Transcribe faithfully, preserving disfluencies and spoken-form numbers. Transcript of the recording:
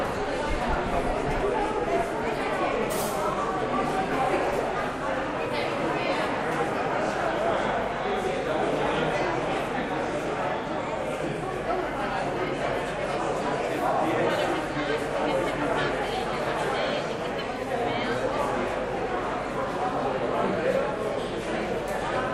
(no speech)